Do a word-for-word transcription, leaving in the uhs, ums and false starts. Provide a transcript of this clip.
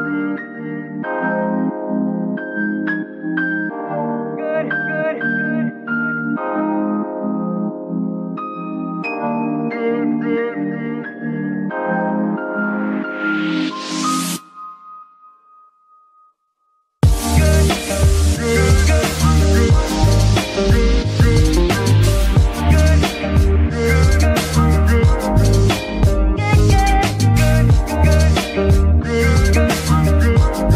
(no speech)